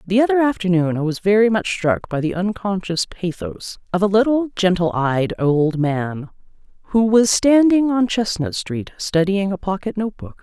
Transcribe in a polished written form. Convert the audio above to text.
The other afternoon I was very much struck by the unconscious pathos of a little gentle-eyed old man who was standing on Chestnut Street studying a pocket notebook.